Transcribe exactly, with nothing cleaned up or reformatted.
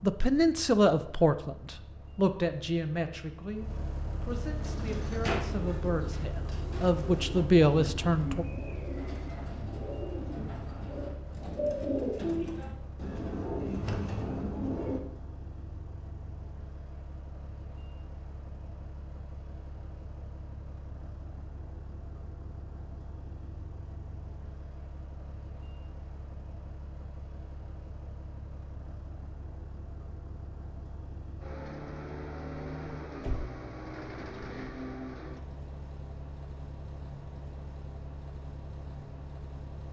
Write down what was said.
The peninsula of Portland, looked at geometrically, presents the appearance of a bird's head, of which the bill is turned toward.